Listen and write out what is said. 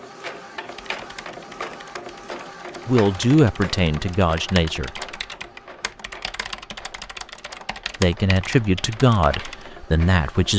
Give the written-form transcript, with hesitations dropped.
will do appertain to God's nature. They can attribute to God than that which is